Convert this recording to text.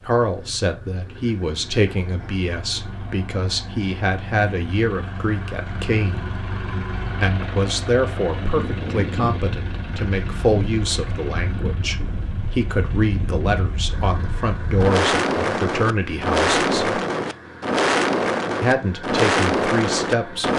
Carl said that he was taking a BS because he had had a year of Greek at Kean and was therefore perfectly competent to make full use of the language. He could read the letters on the front doors of the fraternity houses. He hadn't taken 3 steps